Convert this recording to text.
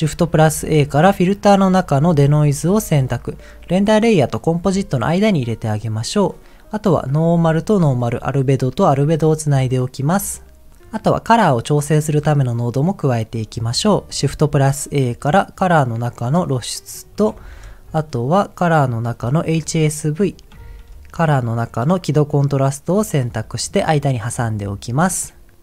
Shift プラス A からフィルターの中のデノイズを選択。レンダーレイヤーとコンポジットの間に入れてあげましょう。あとはノーマルとノーマル、アルベドとアルベドをつないでおきます。あとはカラーを調整するためのノードも加えていきましょう。Shift プラス A からカラーの中の露出と、あとはカラーの中の HSV、カラーの中の輝度コントラストを選択して間に挟んでおきます。